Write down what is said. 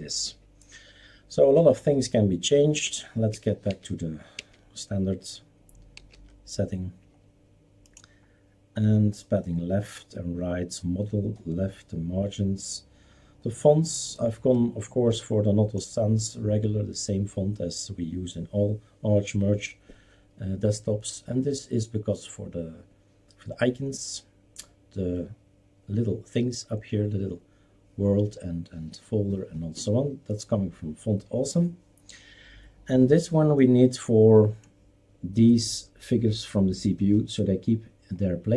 this. So a lot of things can be changed. Let's get back to the standards setting. And padding left and right, model left, the margins. The fonts, I've gone, of course, for the Noto Sans regular, the same font as we use in all Arch Merge desktops. And this is because for the icons, the little things up here, the little world and folder and so on, that's coming from Font Awesome. And this one we need for these figures from the CPU, so they keep their place.